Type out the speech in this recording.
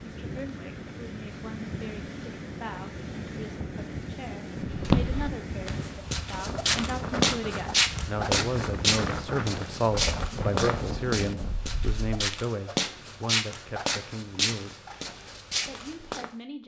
Turmeric would make one very stiff spout into this comfortable chair, made another very stiff spout, and dropped into it again. Now there was of note a servant of Saul, by birth a Syrian, whose name was Doeg, one that kept the king's mules. That youth had many